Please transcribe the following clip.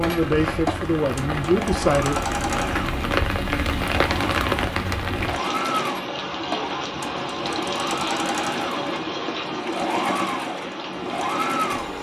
on the day fixed for the wedding, and we decided